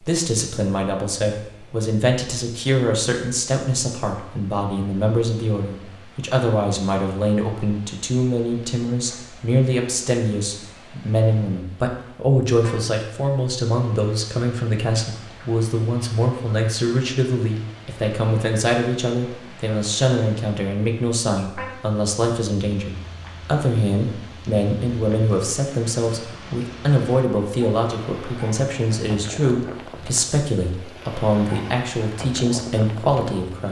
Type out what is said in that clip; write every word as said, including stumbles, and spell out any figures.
This discipline, my noble sir, was invented to secure a certain stoutness of heart and body in the members of the order, which otherwise might have lain open to too many timorous, merely abstemious men and women. But, oh joyful sight, foremost among those coming from the castle was the once mournful knight Sir Richard of the Lee. If they come within sight of each other, they must shun an encounter and make no sign, unless life is in danger. Other him, men and women who have set themselves with unavoidable theological preconceptions, it is true, to speculate upon the actual teachings and quality of Christ.